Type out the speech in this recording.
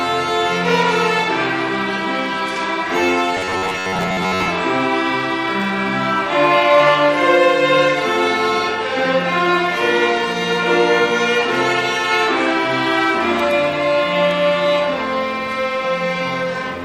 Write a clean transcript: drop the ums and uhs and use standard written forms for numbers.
(no speech)